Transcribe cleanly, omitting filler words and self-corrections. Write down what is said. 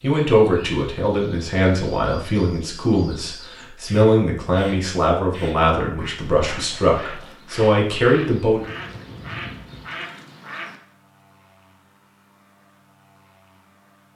He went over to it, held it in his hands a while, feeling its coolness, smelling the clammy slaver of the lather in which the brush was struck. So I carried the boat.